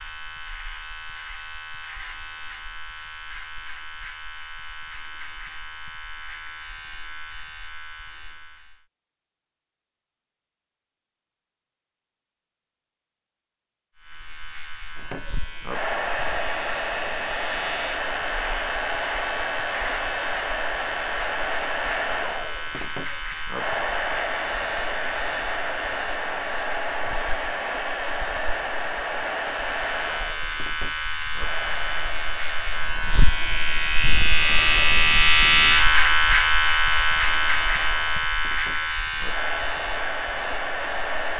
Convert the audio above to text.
(no speech)